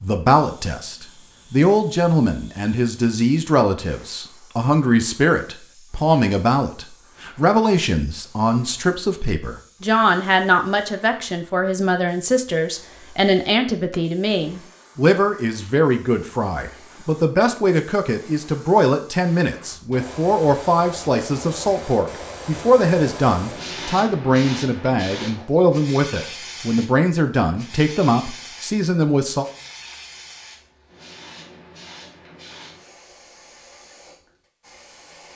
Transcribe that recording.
The Ballot Test. The old gentleman and his diseased relatives. A hungry spirit. Palming a ballot. Revelations on strips of paper. John had not much affection for his mother and sisters, and an antipathy to me. Liver is very good fried, but the best way to cook it is to broil it 10 minutes with 4 or 5 slices of salt pork. Before the head is done, tie the brains in a bag and boil them with it. When the brains are done, take them up, season them with salt.